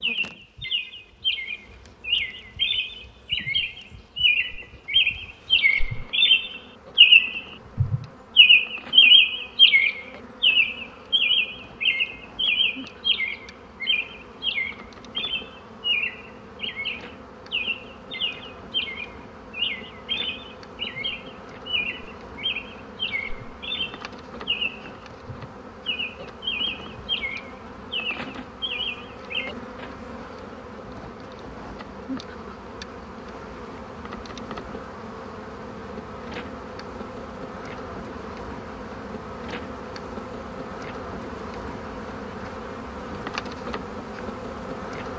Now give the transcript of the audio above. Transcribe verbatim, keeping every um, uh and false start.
(no speech)